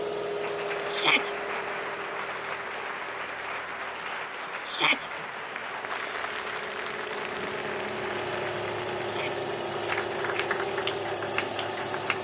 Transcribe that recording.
Shit! Shit!